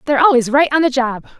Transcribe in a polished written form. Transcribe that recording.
They're always right on the job.